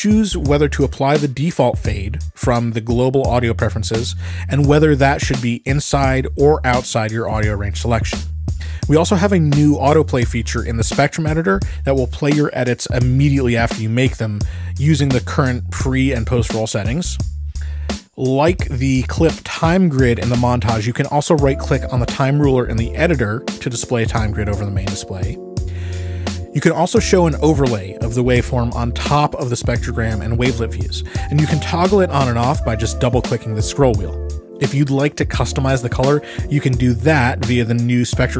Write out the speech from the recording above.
choose whether to apply the default fade from the global audio preferences and whether that should be inside or outside your audio range selection. We also have a new autoplay feature in the Spectrum editor that will play your edits immediately after you make them using the current pre- and post-roll settings. Like the clip time grid in the montage, you can also right-click on the time ruler in the editor to display a time grid over the main display. You can also show an overlay of the waveform on top of the spectrogram and wavelet views, and you can toggle it on and off by just double-clicking the scroll wheel. If you'd like to customize the color, you can do that via the new spectrogram